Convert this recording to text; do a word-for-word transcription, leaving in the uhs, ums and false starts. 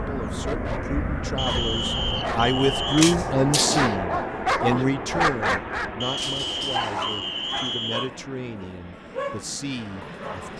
Of certain prudent travelers, I withdrew unseen. In return, not much wiser, to the Mediterranean, the sea of